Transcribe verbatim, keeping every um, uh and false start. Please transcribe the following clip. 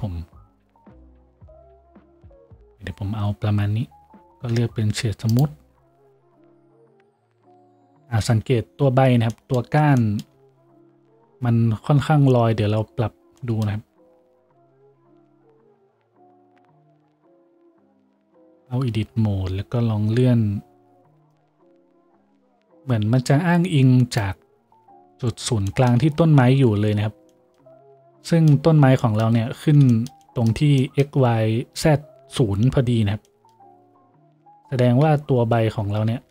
ผมเดี๋ยวผมเอาประมาณนี้ก็เลือกเป็นเฉดสมูทสังเกตตัวใบนะครับตัวก้านมันค่อนข้างลอยเดี๋ยวเราปรับดูนะครับเอา Edit Mode แล้วก็ลองเลื่อนเหมือนมันจะอ้างอิงจากจุดศูนย์กลางที่ต้นไม้อยู่เลยนะครับซึ่งต้นไม้ของเราเนี่ยขึ้นตรงที่ x y z ศูนย์พอดีนะครับแสดงว่าตัวใบของเราเนี่ย